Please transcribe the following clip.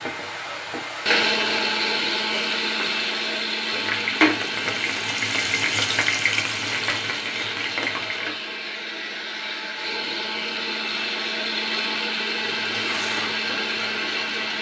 (no speech)